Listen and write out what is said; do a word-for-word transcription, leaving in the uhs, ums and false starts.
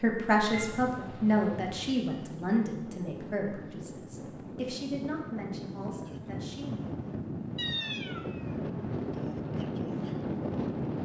Her precious public know that she went to London to make her purchases. If she did not mention also that she